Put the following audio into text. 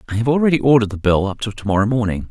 I have already ordered the bill up till tomorrow morning.